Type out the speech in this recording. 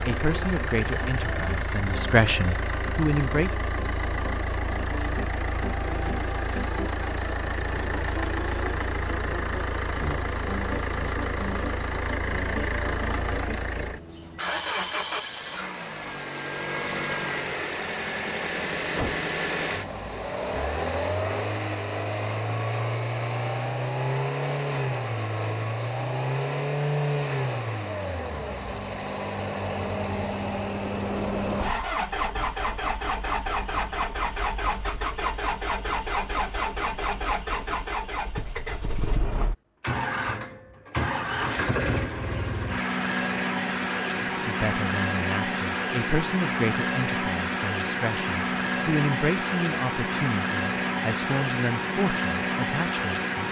a person of greater enterprise than discretion, who in embrace better than the master, a person of greater enterprise than discretion, who in embracing an opportunity has formed an unfortunate attachment